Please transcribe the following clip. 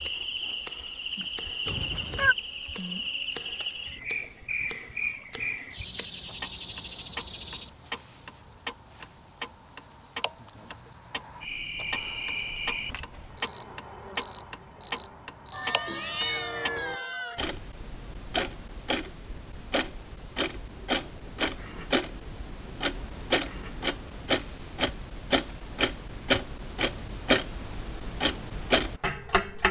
(no speech)